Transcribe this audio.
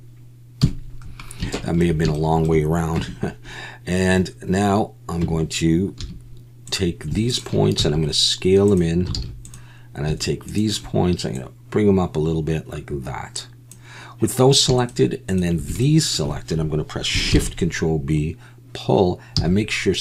That may have been a long way around. And now I'm going to take these points and I'm going to scale them in. And I take these points, I'm going to bring them up a little bit like that. With those selected and then these selected, I'm going to press Shift Control B, pull, and make sure